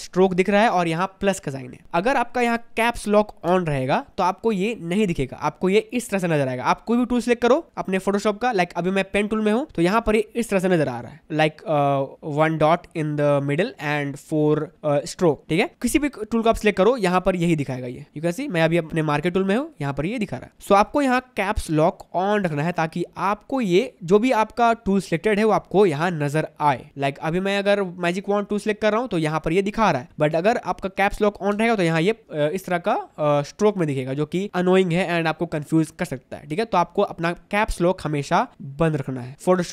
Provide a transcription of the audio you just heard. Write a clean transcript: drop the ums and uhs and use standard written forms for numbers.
Stroke दिख रहा है और यहाँ प्लस का साइन है। अगर आपका यहाँ कैप्स लॉक ऑन रहेगा तो आपको ये नहीं दिखेगा, आपको ये इस तरह से नजर आएगा। आप कोई भी टूल सिलेक्ट करो अपने फोटोशॉप का, लाइक अभी मैं पेन टूल में हूँ तो यहाँ पर ये इस तरह से नजर आ रहा है, like 1 dot in the middle and 4 stroke. ठीक है, किसी भी टूल को आप सिलेक्ट करो यहाँ पर यही दिखाएगा ये। यू कैन सी मैं अभी अपने मार्कर टूल में हूँ, यहाँ पर ये दिखा रहा है। सो आपको यहाँ कैप्स लॉक ऑन रखना है ताकि आपको ये जो भी आपका टूल सिलेक्टेड है वो आपको यहाँ नजर आए। लाइक अभी मैं अगर मैजिक वॉन्ड टूल सिलेक्ट कर रहा हूँ तो यहाँ पर ये दिखा रहा है, बट अगर आपका कैप्स लॉक ऑन रहेगा तो यहाँ ये इस तरह का स्ट्रोक में दिखेगा जो कि अनोइंग है एंड आपको कंफ्यूज कर सकता है। ठीक है, तो आपको अपना कैप्स लॉक हमेशा बंद रखना है फोटोशॉप